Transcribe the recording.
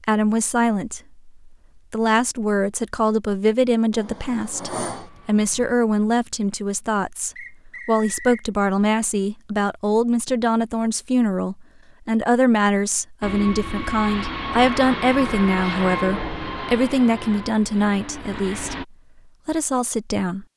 Adam was silent. The last words had called up a vivid image of the past, and Mr. Irwin left him to his thoughts, while he spoke to Bartle Massey about old Mr. Donnithorne's funeral and other matters of an indifferent kind. I have done everything now, however, everything that can be done tonight, at least. Let us all sit down.